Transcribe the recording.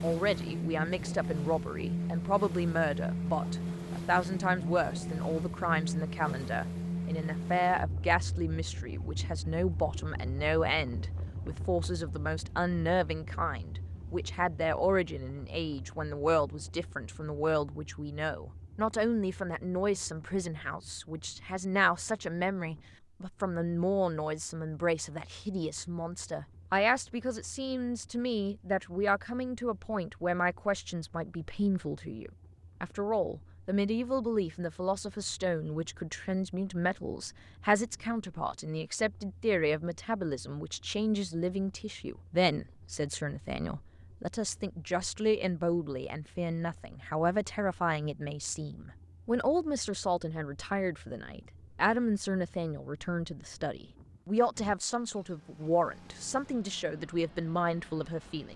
Already, we are mixed up in robbery, and probably murder, but 1,000 times worse than all the crimes in the calendar, in an affair of ghastly mystery which has no bottom and no end, with forces of the most unnerving kind, which had their origin in an age when the world was different from the world which we know. Not only from that noisome prison house, which has now such a memory, but from the more noisome embrace of that hideous monster. I asked because it seems to me that we are coming to a point where my questions might be painful to you. After all, the medieval belief in the philosopher's stone which could transmute metals has its counterpart in the accepted theory of metabolism which changes living tissue. Then, said Sir Nathaniel, let us think justly and boldly and fear nothing, however terrifying it may seem. When old Mr. Salton had retired for the night, Adam and Sir Nathaniel returned to the study. We ought to have some sort of warrant, something to show that we have been mindful of her feelings.